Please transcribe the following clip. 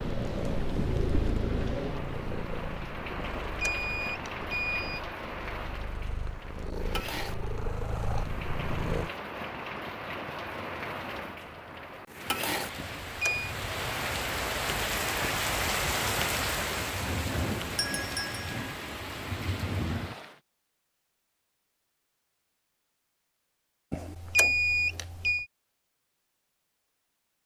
(no speech)